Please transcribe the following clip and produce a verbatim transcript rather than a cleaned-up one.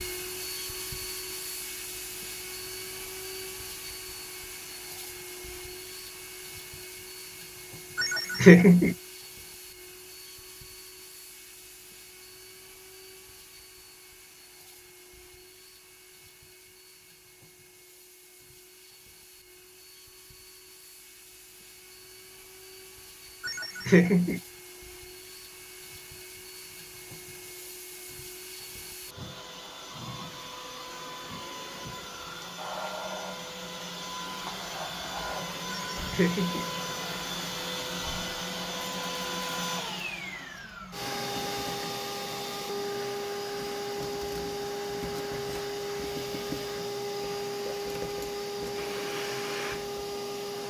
(no speech)